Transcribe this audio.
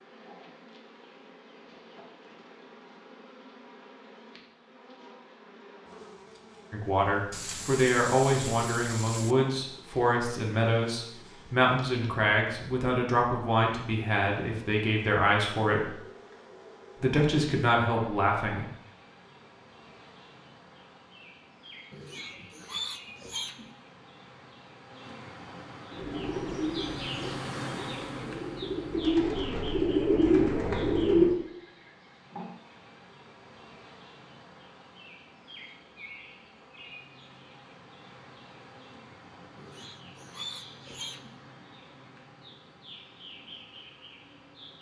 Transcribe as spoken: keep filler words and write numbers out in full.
Drink water, for they are always wandering among woods, forests, and meadows, mountains and crags, without a drop of wine to be had if they gave their eyes for it. The Duchess could not help laughing.